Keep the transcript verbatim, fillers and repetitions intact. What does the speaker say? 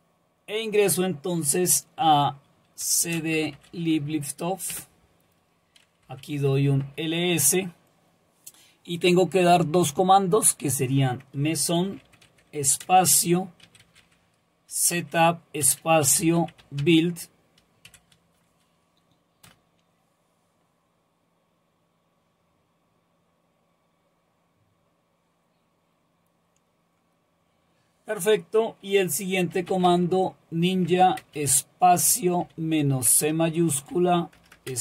E ingreso entonces a cd libliftoff. Aquí doy un ls y tengo que dar dos comandos que serían meson espacio setup espacio build. Perfecto, y el siguiente comando ninja espacio menos c mayúscula